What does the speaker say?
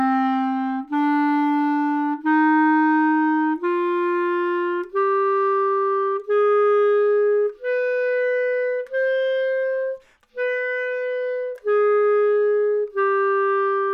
(no speech)